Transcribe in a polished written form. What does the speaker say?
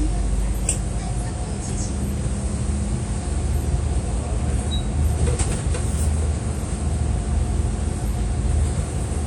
(no speech)